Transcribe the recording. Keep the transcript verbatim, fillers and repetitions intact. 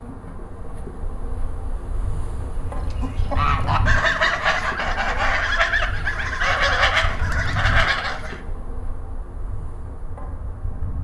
(no speech)